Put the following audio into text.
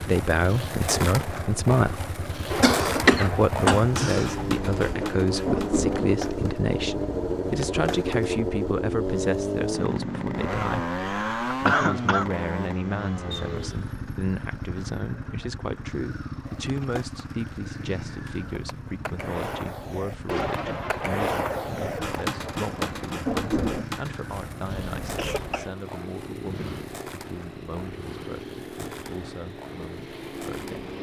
They bow and smirk and smile. And what the one says, the other echoes with sickliest intonation. It is tragic how few people ever possess their souls before they die. It becomes more rare in any man, says Emerson, than an act of his own, which is quite true. The two most deeply suggestive figures of Greek mythology were for religion, and for art, Dionysus, the son of a mortal woman, who moaned to his birth, also moaned birthday.